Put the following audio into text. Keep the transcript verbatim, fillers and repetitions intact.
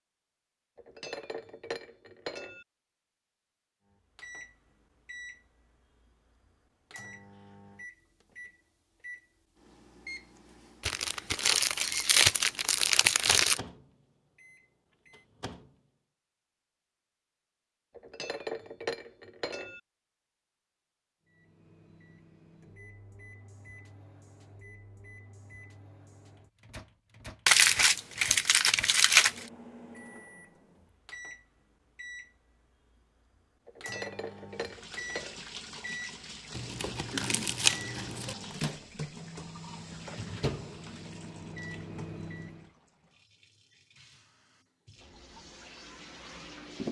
(no speech)